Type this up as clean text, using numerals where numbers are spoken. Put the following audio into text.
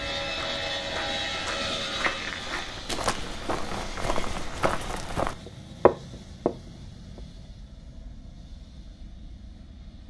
(no speech)